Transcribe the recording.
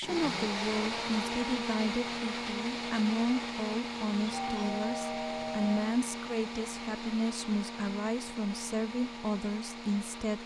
section of the world must be divided equally among all honest toilers, and man's greatest happiness must arise from serving others instead